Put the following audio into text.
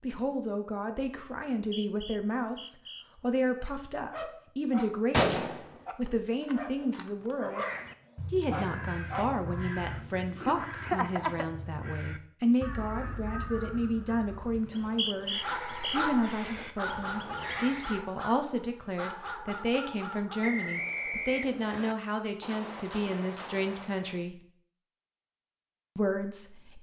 Behold, O God, they cry unto thee with their mouths, while they are puffed up, even to greatness, with the vain things of the world. He had not gone far when he met Friend Fox on his rounds that way. And may God grant that it may be done according to my words, even as I have spoken. These people also declared that they came from Germany, but they did not know how they chanced to be in this strange country. Words.